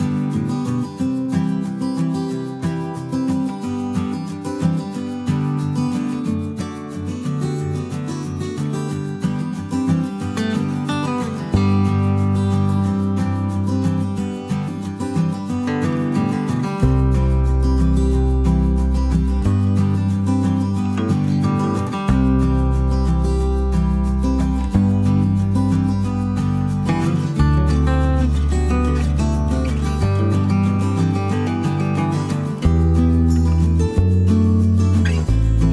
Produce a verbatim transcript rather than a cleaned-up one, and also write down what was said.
(no speech)